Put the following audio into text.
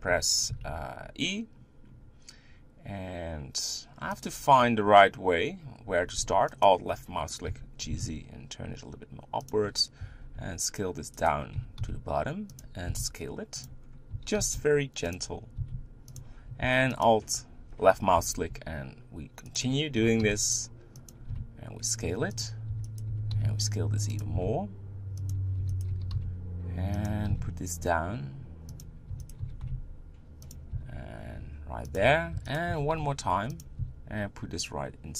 press E, and I have to find the right way where to start. Alt left mouse click GZ and turn it a little bit more upwards, and scale this down to the bottom and scale it just very gentle, and Alt left mouse click, and we continue doing this, and we scale it, and we scale this even more, and put this down, and right there, and one more time, and put this right in